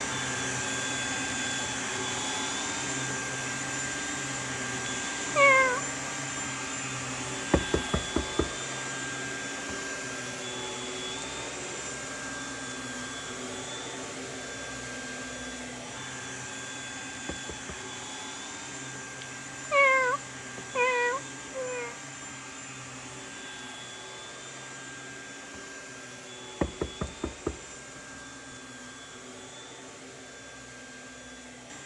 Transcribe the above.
(no speech)